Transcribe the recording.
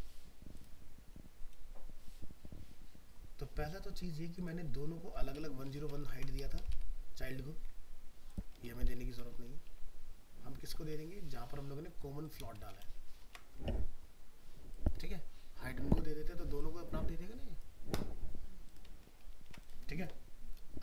तो पहला तो चीज़ ये कि मैंने दोनों को अलग अलग 101 हाइट दिया था चाइल्ड को, ये हमें देने की ज़रूरत नहीं है। हम किसको दे देंगे जहाँ पर हम लोगों ने कॉमन फ्लॉट डाला है, ठीक है। हाइट उनको दे देते तो दोनों को अपना आप दे देगा ना ये, ठीक है।